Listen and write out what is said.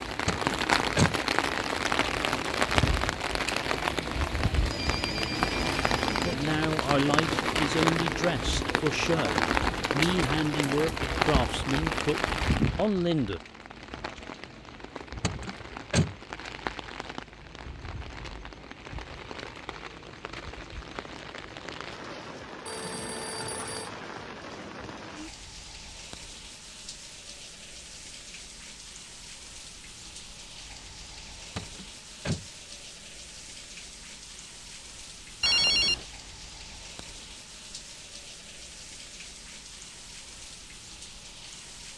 But now our life is only dressed for show. New handiwork of craftsmen cook on Linden.